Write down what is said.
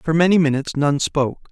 For many minutes none spoke.